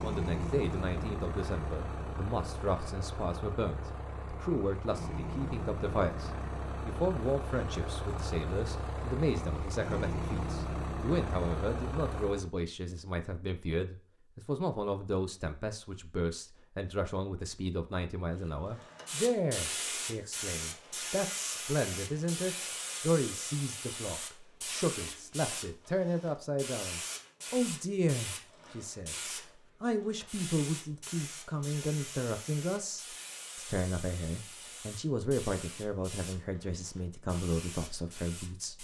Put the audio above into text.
On the next day, the 19th of December, the mast, rafts and spars were burnt. The crew worked lustily, keeping up the fires. He formed warm friendships with the sailors and amazed them with his acrobatic feats. The wind, however, did not grow as boisterous as might have been feared. It was not one of those tempests which burst and rush on with a speed of 90 miles an hour. "There!" he exclaimed. "That's splendid, isn't it?" Dory seized the block, shook it, slapped it, turned it upside down. "Oh dear," she said. "I wish people wouldn't keep coming and interrupting us." Staring up at her, and she was very particular about having her dresses made to come below the tops of her boots.